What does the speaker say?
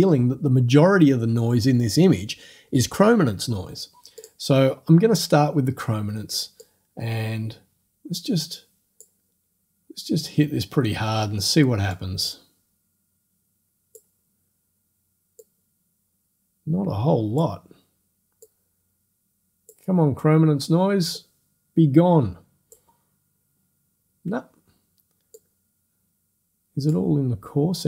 feeling that the majority of the noise in this image is chrominance noise. So I'm going to start with the chrominance, and let's just hit this pretty hard and see what happens. Not a whole lot. Come on, chrominance noise, be gone. No. Is it all in the coarse